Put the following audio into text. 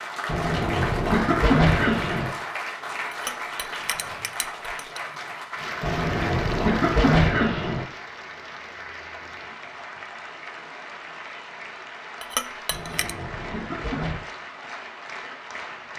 (no speech)